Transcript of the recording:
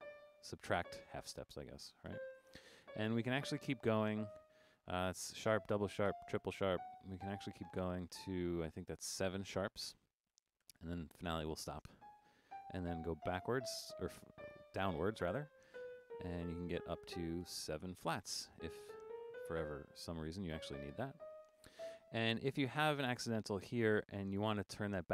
subtract half steps, I guess, right? And we can actually keep going. It's sharp, double sharp, triple sharp. We can actually keep going to, I think that's 7 sharps. And then finale will stop. And then go backwards, or downwards rather. And you can get up to 7 flats if for some reason you actually need that. And if you have an accidental here and you want to turn that back